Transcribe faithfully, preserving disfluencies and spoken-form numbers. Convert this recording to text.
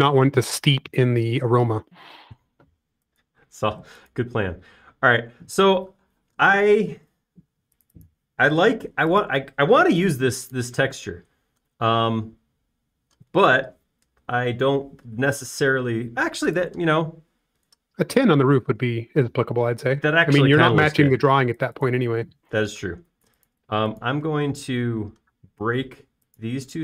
not want to steep in the aroma. So good plan. All right. So I I like I want I, I want to use this this texture. Um but I don't necessarily actually that you know a tin on the roof would be applicable, I'd say. That actually I mean you're not matching good. the drawing at that point anyway. That is true. Um I'm going to break these two